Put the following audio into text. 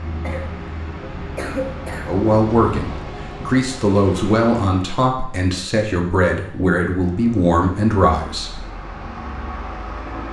while working. Grease the loaves well on top and set your bread where it will be warm and rise.